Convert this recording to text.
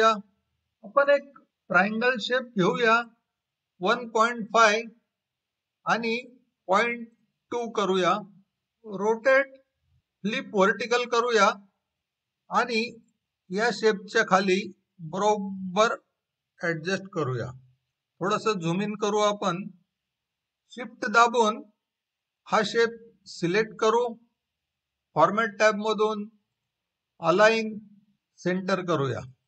आपण एक triangle shape घेऊया 1.5 आणि 0.2 करूया. रोटेट फ्लिप व्हर्टिकल करूया आणि या शेपच्या खाली बरोबर ऍडजस्ट करूया. थोडस झूम इन करू. आपण शिफ्ट दाबून हा शेप सिलेक्ट करू. फॉर्मॅट टॅब मधून अलाइन सेंटर करूया.